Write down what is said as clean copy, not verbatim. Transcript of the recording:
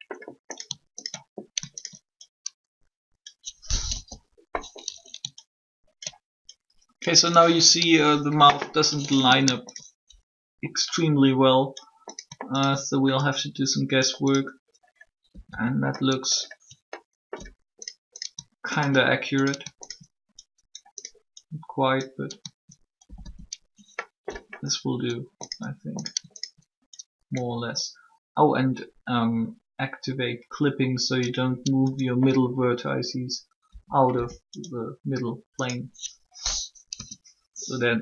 Okay, so now you see the mouth doesn't line up extremely well, so we'll have to do some guesswork, and that looks kinda accurate. Not quite, but this will do, I think, more or less. Oh, and activate clipping so you don't move your middle vertices out of the middle plane. So then